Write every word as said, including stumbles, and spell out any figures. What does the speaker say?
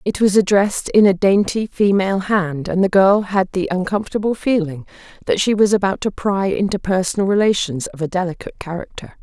It was addressed in a dainty female hand, and the girl had the uncomfortable feeling that she was about to pry into personal relations of a delicate character.